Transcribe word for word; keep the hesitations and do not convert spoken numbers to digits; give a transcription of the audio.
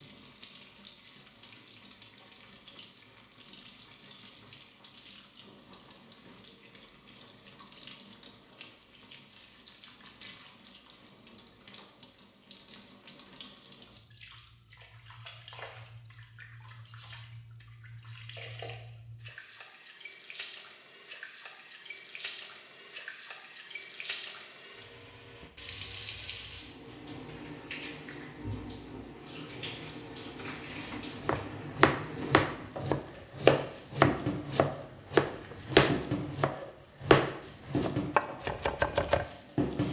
(no speech)